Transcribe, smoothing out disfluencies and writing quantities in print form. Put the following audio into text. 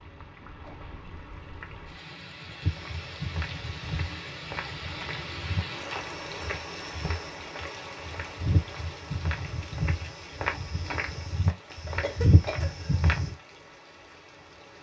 (no speech)